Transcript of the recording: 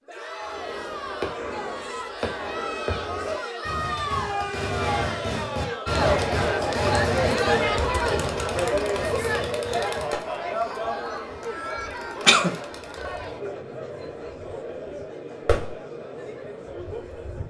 (no speech)